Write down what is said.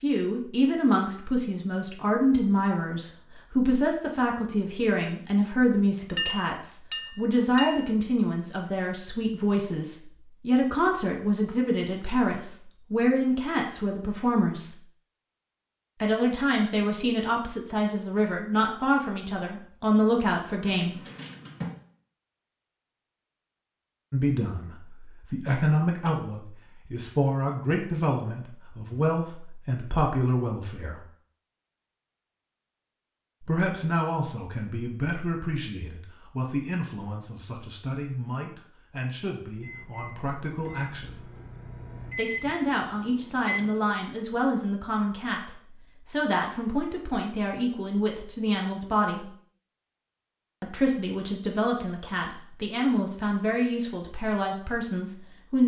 Few, even amongst pussy's most ardent admirers, who possess the faculty of hearing and have heard the music of cats, would desire the continuance of their "sweet voices." Yet a concert was exhibited at Paris, wherein cats were the performers. At other times they were seen at opposite sides of the river, not far from each other, on the lookout for game. Be done. The economic outlook is for a great development of wealth and popular welfare. Perhaps now also can be better appreciated what the influence of such a study might and should be on practical action. They stand out on each side in the lion as well as in the common cat, so that from point to point they are equal in width to the animal's body. Electricity which is developed in the cat, the animal is found very useful to paralyzed persons who